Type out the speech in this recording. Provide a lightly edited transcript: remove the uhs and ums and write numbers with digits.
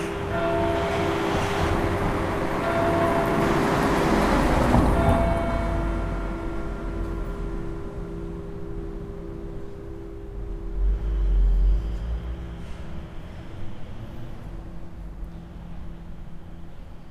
(no speech)